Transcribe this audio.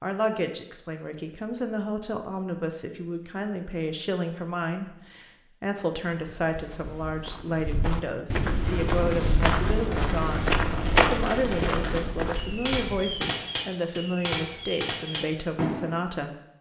"Our luggage," explained Rickie, "comes in the hotel omnibus, if you would kindly pay a shilling for mine." Ansell turned aside to some large lighted windows. The abode of the hospitable dawned. From other windows there floated familiar voices, and the familiar mistakes from the Beethoven sonata.